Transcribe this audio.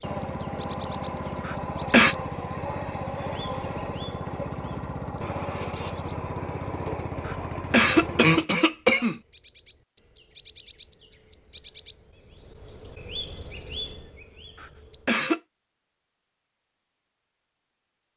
(no speech)